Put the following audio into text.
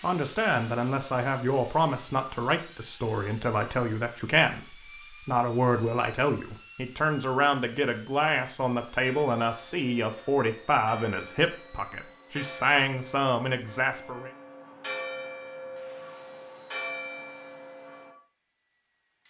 Understand that unless I have your promise not to write the story until I tell you that you can. Not a word will I tell you." He turns around to get a glass on the table, and I see a .45 in his hip pocket. She sang some in exasperation.